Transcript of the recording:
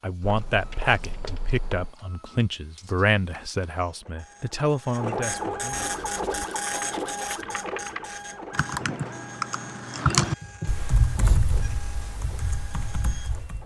"I want that packet you picked up on Clinch's veranda," said Hal Smith. The telephone on the desk was